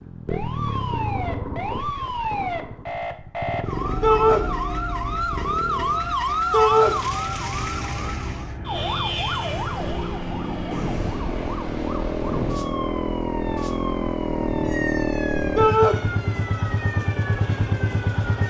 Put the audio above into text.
(no speech)